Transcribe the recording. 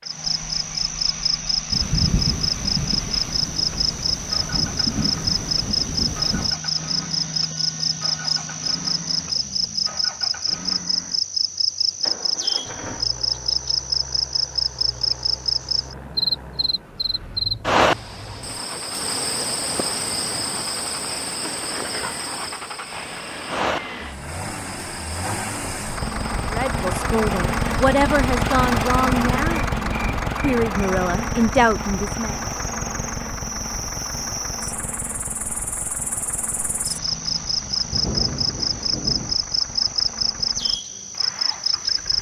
Whatever has gone wrong now? Queried Marilla, in doubt and dismay.